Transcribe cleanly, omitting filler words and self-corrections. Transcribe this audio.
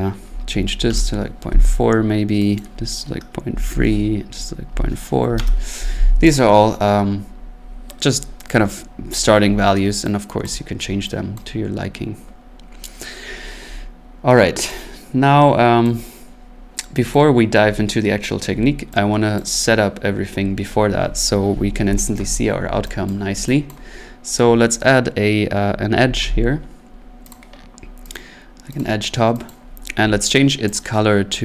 change this to like 0.4 maybe, this is like 0.3, this is like 0.4. These are all just kind of starting values, and of course you can change them to your liking. All right, now before we dive into the actual technique, I want to set up everything before that so we can instantly see our outcome nicely. So let's add an edge here, like an edge top, and let's change its color to